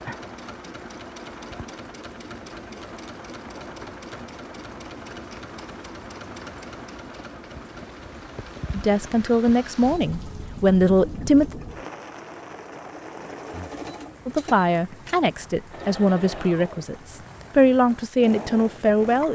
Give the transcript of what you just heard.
Desk until the next morning, when little Timothy the fire annexed it as one of his prerequisites. Very long to say an eternal farewell